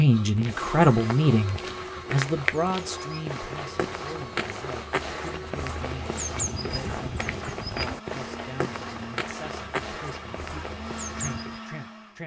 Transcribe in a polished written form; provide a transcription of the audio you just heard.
An incredible meeting as the broad stream passes